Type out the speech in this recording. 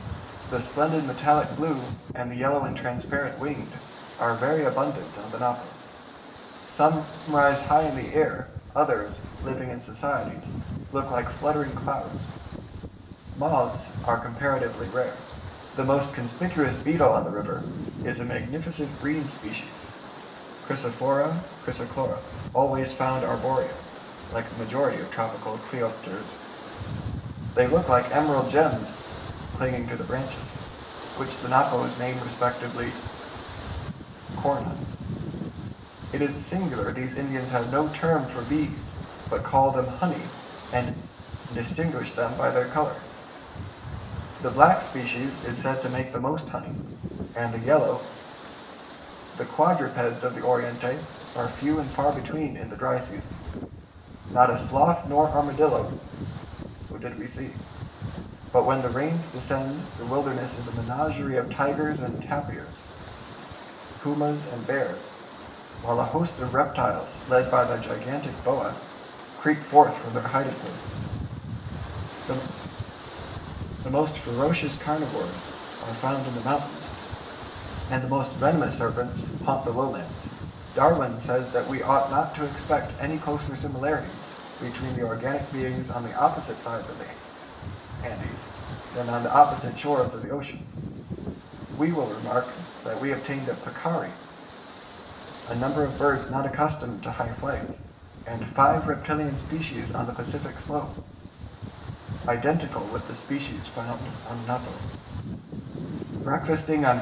The splendid metallic blue and the yellow and transparent winged are very abundant on the Napo. Some rise high in the air, others, living in societies, look like fluttering clouds. Moths are comparatively rare. The most conspicuous beetle on the river is a magnificent green species, Chrysophora chrysochlora, always found arboreal, like the majority of tropical coleopters. They look like emerald gems clinging to the branches, which the Napos name respectively corna. It is singular these Indians have no term for bees, but call them honey and distinguish them by their color. The black species is said to make the most honey, and the yellow. The quadrupeds of the Oriente are few and far between in the dry season. Not a sloth nor armadillo did we see. But when the rains descend, the wilderness is a menagerie of tigers and tapirs, pumas and bears, while a host of reptiles, led by the gigantic boa, creep forth from their hiding places. The most ferocious carnivores are found in the mountains, and the most venomous serpents haunt the lowlands. Darwin says that we ought not to expect any closer similarity between the organic beings on the opposite sides of the Andes than on the opposite shores of the ocean. We will remark that we obtained a peccary, a number of birds not accustomed to high flights, and 5 reptilian species on the Pacific slope, identical with the species found on Napo. Breakfasting on